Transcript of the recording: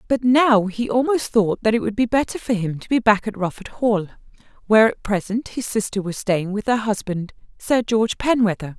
But now he almost thought that it would be better for him to be back at Rufford Hall, where at present his sister was staying with her husband, Sir George Penwether.